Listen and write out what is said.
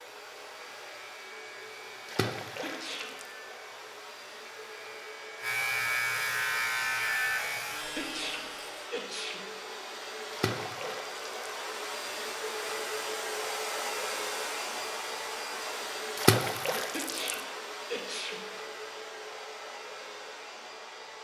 (no speech)